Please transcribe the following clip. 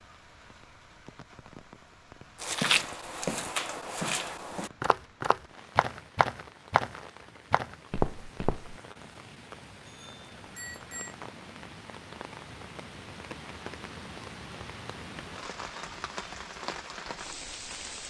(no speech)